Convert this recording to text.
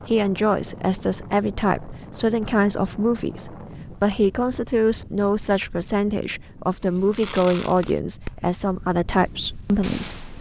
He enjoys, as does every type, certain kinds of movies, but he constitutes no such percentage of the movie-going audience as some other types.